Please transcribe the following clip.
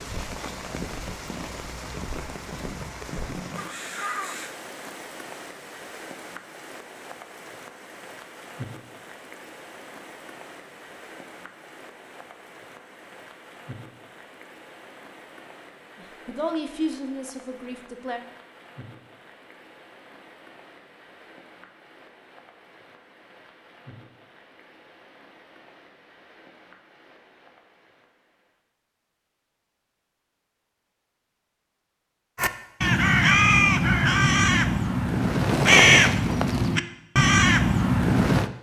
With all the effusiveness of a grief declared.